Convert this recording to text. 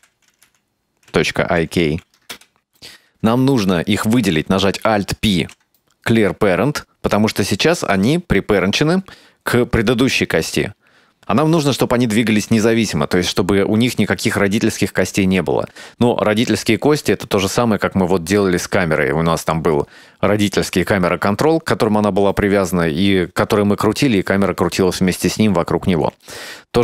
.ik. Нам нужно их выделить, нажать Alt-P, Clear Parent, потому что сейчас они припаренчены к предыдущей кости. А нам нужно, чтобы они двигались независимо, то есть чтобы у них никаких родительских костей не было. Но родительские кости — это то же самое, как мы вот делали с камерой. У нас там был родительский камера-контрол, к которому она была привязана, и который мы крутили, и камера крутилась вместе с ним вокруг него.